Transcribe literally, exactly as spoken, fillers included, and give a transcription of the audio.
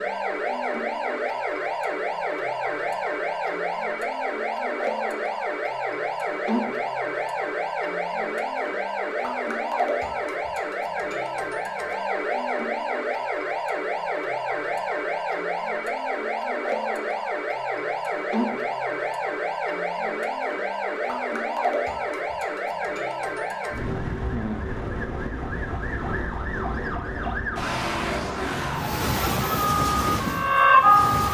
(no speech)